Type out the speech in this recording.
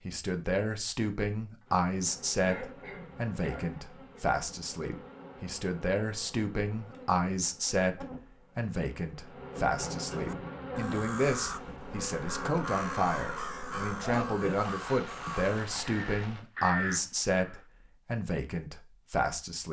He stood there, stooping, eyes set and vacant, fast asleep. He stood there, stooping, eyes set and vacant, fast asleep. In doing this, he set his coat on fire, and he trampled it underfoot. There, stooping, eyes set and vacant, fast asleep.